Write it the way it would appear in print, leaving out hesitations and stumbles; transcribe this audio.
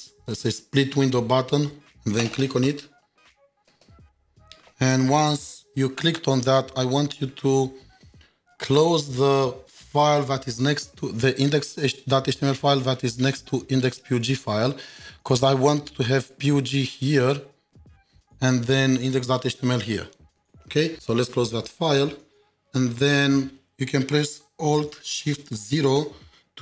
Let's say split window button, and then click on it. And once you clicked on that, I want you to close the file that is next to the index.html file that is next to index.pug file, because I want to have pug here and then index.html here. Okay, so let's close that file, and then you can press Alt-Shift-0